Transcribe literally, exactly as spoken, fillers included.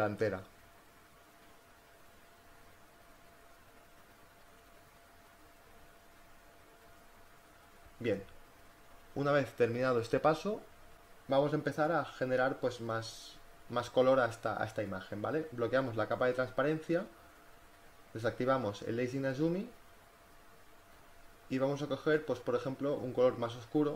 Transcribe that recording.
delantera. Bien, una vez terminado este paso, vamos a empezar a generar pues más, más color a esta, a esta imagen, ¿vale? Bloqueamos la capa de transparencia, desactivamos el Lazy Azumi y vamos a coger, pues por ejemplo, un color más oscuro,